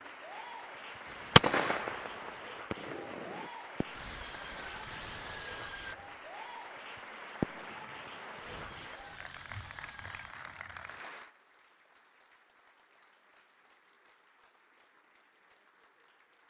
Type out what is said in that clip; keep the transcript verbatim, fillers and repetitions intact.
(no speech)